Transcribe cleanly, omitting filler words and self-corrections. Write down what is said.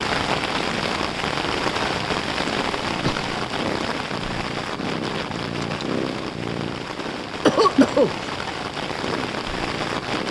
(no speech)